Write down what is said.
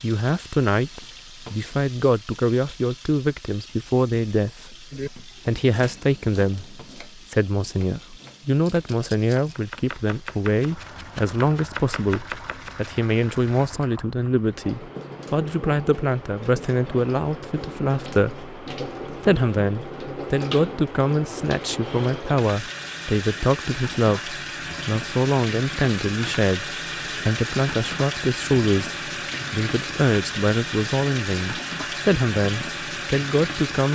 You have tonight defied God to carry off your 2 victims before their death, and he has taken them, said Monseigneur. You know that Monseigneur will keep them away as long as possible, that he may enjoy more solitude and liberty. God, replied the planter, bursting into a loud fit of laughter. Tell him then, tell God to come and snatch you from my power. David talked of his love so long and tenderly shed, and the planter shrugged his shoulders, being urged, but it was all in vain. Tell him then, tell God to come